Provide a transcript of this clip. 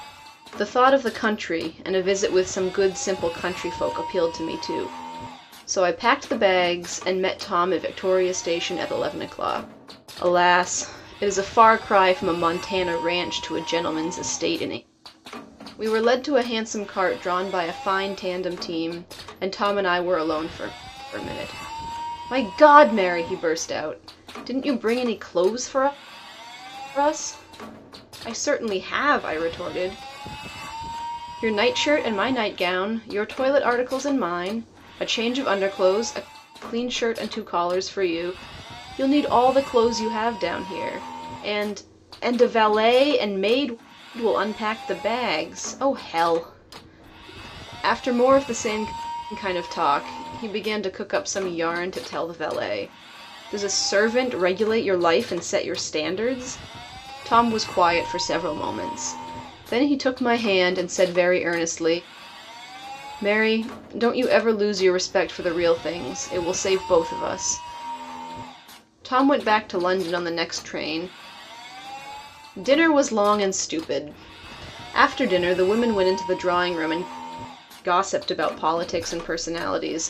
The thought of the country and a visit with some good, simple country folk appealed to me too. So I packed the bags and met Tom at Victoria Station at 11 o'clock. Alas, it is a far cry from a Montana ranch to a gentleman's estate in it. We were led to a handsome cart drawn by a fine tandem team, and Tom and I were alone for a minute. "My God, Mary," he burst out. "Didn't you bring any clothes for us?" "I certainly have," I retorted. "Your nightshirt and my nightgown, your toilet articles and mine, a change of underclothes, a clean shirt and 2 collars for you. You'll need all the clothes you have down here. And a valet and maid will unpack the bags. Oh, hell." After more of the same kind of talk, he began to cook up some yarn to tell the valet. Does a servant regulate your life and set your standards? Tom was quiet for several moments. Then he took my hand and said very earnestly, "Mary, don't you ever lose your respect for the real things. It will save both of us." Tom went back to London on the next train. Dinner was long and stupid. After dinner, the women went into the drawing room and gossiped about politics and personalities,